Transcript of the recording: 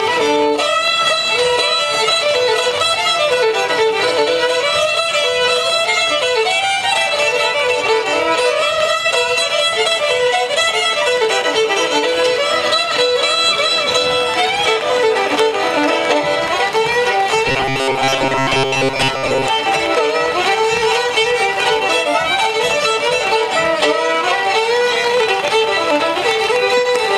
(no speech)